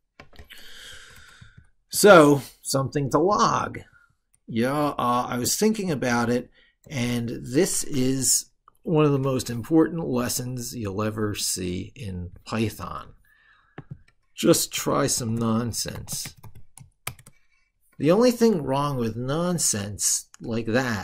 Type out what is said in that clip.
So, something to log. Yeah, I was thinking about it, and this is one of the most important lessons you'll ever see in Python. Just try some nonsense. The only thing wrong with nonsense like that